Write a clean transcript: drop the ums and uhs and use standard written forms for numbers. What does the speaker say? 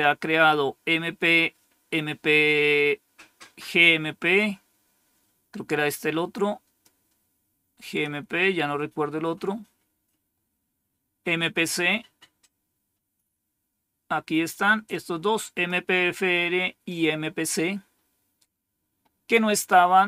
ha creado MP, GMP, creo que era el otro, GMP, ya no recuerdo el otro, MPC, aquí están estos dos, MPFR y MPC, que no estaban